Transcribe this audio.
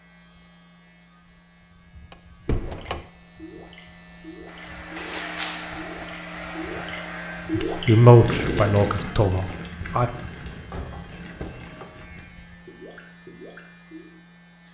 Remote by Lucas Tomo. Bye.